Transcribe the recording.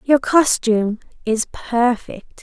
Your costume is perfect.